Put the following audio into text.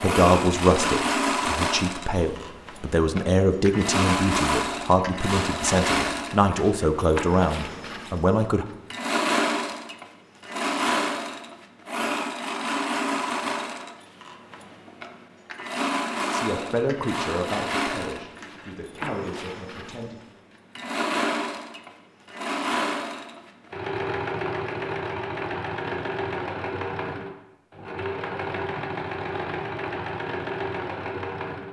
Her garb was rustic, and her cheek pale, but there was an air of dignity and beauty that hardly permitted the sentinel. Night also closed around, and when I could see a fellow creature about to perish through the cowardice of her pretended.